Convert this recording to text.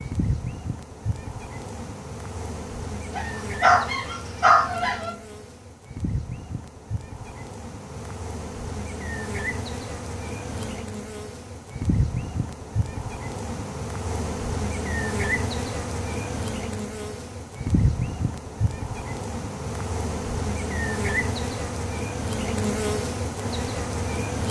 (no speech)